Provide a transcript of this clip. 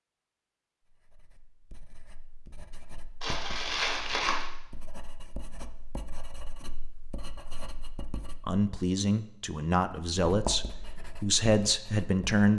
Unpleasing to a knot of zealots whose heads had been turned